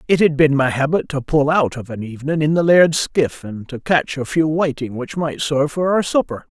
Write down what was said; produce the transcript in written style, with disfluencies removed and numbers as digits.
It had been my habit to pull out of an evening in the laird's skiff and to catch a few whiting which might serve for our supper.